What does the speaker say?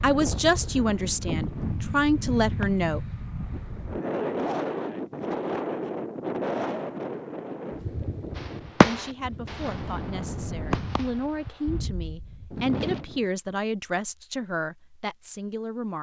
I was just, you understand, trying to let her know. Than she had before thought necessary. Lenora came to me, and it appears that I addressed to her that singular remark.